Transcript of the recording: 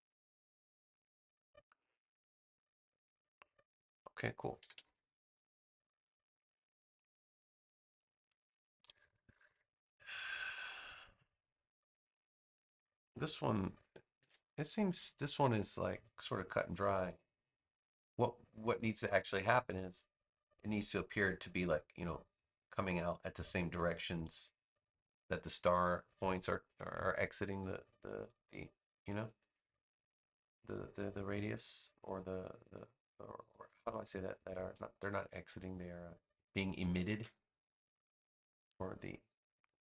Okay, cool. This one, it seems this one is like sort of cut and dry. What needs to actually happen is it needs to appear to be like, you know, coming out at the same directions that the star points are exiting the you know, the radius, or or how do I say that? That are not, they're not exiting, they are being emitted, or the